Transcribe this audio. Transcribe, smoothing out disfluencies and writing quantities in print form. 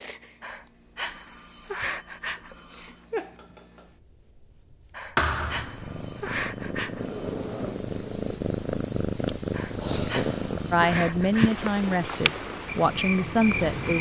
I had many a time rested, watching the sunset over